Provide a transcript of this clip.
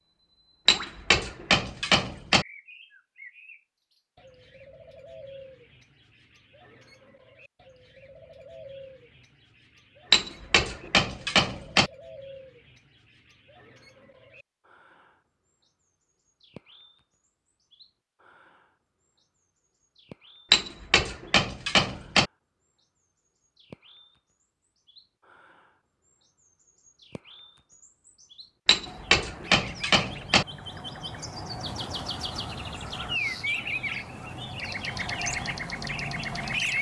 (no speech)